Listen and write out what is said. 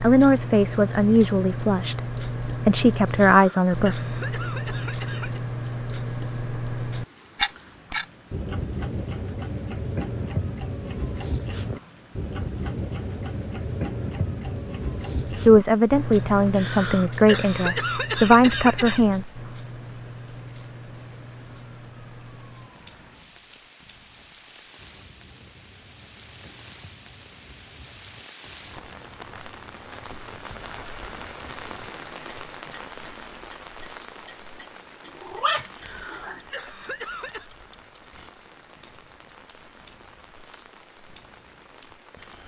Eleanor's face was unusually flushed, and she kept her eyes on her book. She was evidently telling them something of great interest. The vines cut her hands.